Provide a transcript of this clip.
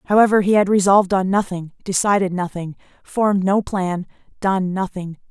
However, he had resolved on nothing, decided nothing, formed no plan, done nothing.